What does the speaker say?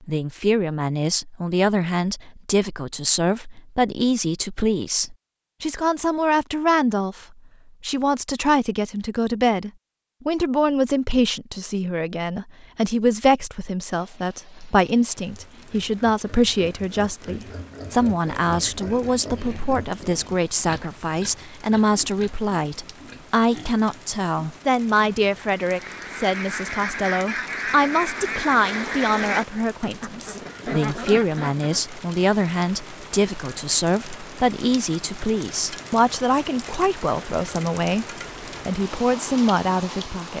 The inferior man is, on the other hand, difficult to serve, but easy to please. She's gone somewhere after Randolph. She wants to try to get him to go to bed." Winterbourne was impatient to see her again, and he was vexed with himself that, by instinct, he should not appreciate her justly. Someone asked what was the purport of this great sacrifice, and the master replied, "I cannot tell." "Then, my dear Frederick," said Mrs. Costello, "I must decline the honour of her acquaintance." The inferior man is, on the other hand, difficult to serve, but easy to please. "Watch that I can quite well throw some away." And he poured some mud out of his pocket.